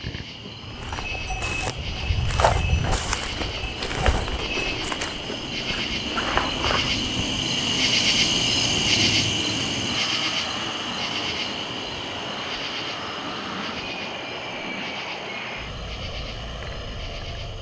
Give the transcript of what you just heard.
(no speech)